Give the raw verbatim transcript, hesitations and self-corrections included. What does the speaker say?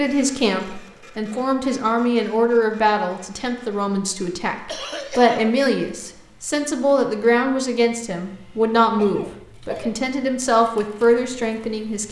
his camp and formed his army in order of battle to tempt the Romans to attack. But Aemilius, sensible that the ground was against him, would not move, but contented himself with further strengthening his